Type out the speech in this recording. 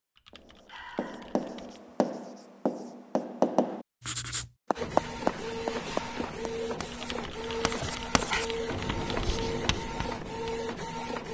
(no speech)